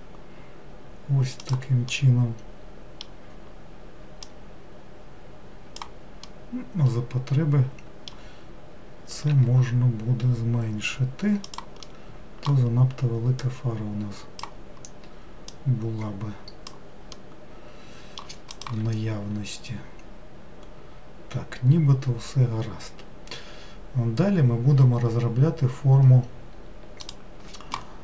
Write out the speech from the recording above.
Ось таким чином. За потреби це можна буде зменшити, то занадто велика фара у нас була би в наявності. Так, нібито все гаразд. Далі ми будемо розробляти форму